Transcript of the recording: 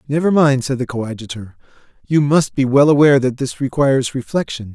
"Never mind," said the coadjutor. "You must be well aware that this requires reflection.